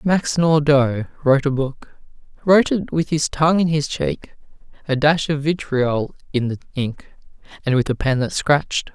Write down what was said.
Max Nordau wrote a book. Wrote it with his tongue in his cheek, a dash of vitriol in the ink, and with a pen that scratched.